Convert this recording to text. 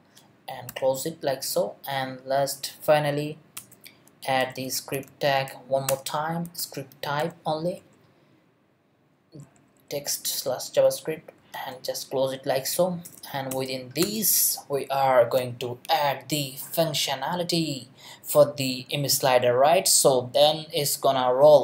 and close it like so. And let's finally add the script tag one more time, script type only, text/javascript, and just close it like so. And within these we are going to add the functionality for the image slider, right? So then it's gonna roll